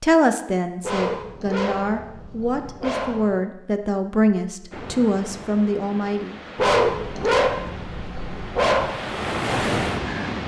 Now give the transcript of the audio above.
"Tell us then," said Gundar, "what is the word that thou bringest to us from the Almighty?"